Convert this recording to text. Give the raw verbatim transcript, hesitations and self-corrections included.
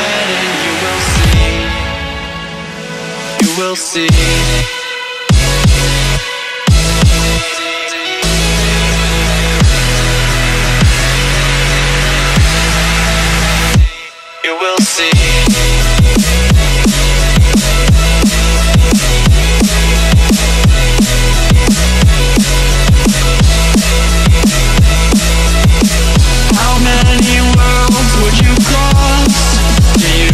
and you will see, you will see. You will see. How many worlds would you cross? Do you